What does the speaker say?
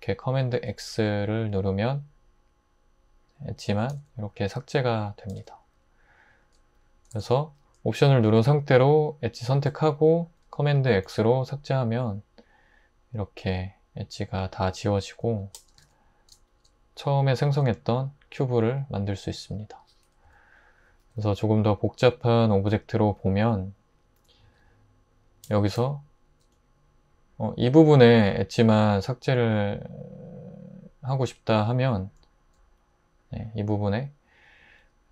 이렇게 커맨드 X를 누르면 엣지만 이렇게 삭제가 됩니다. 그래서 옵션을 누른 상태로 엣지 선택하고 커맨드 X로 삭제하면 이렇게 엣지가 다 지워지고 처음에 생성했던 큐브를 만들 수 있습니다. 그래서 조금 더 복잡한 오브젝트로 보면 여기서 이 부분에 엣지만 삭제를 하고 싶다 하면 이 부분에